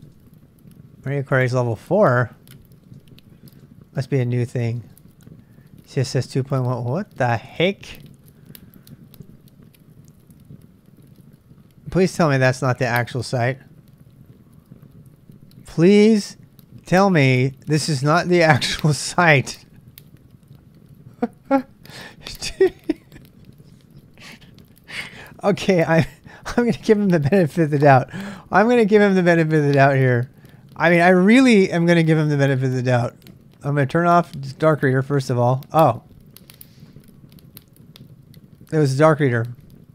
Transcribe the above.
Marine Aquarius level 4? Must be a new thing. CSS 2.1. What the heck? Please tell me that's not the actual site. Please tell me this is not the actual site. Okay, I'm going to give him the benefit of the doubt. I'm going to give him the benefit of the doubt here. I mean, I really am going to give him the benefit of the doubt. I'm going to turn off Dark Reader first of all. Oh. It was Dark Reader.